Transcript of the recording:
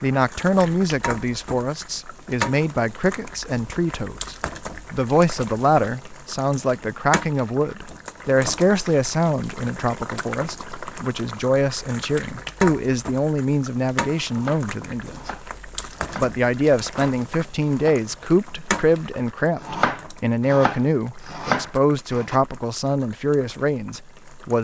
The nocturnal music of these forests is made by crickets and tree toads. The voice of the latter sounds like the cracking of wood. There is scarcely a sound in a tropical forest which is joyous and cheering. Canoe is the only means of navigation known to the Indians. But the idea of spending 15 days cooped, cribbed, and cramped in a narrow canoe, exposed to a tropical sun and furious rains,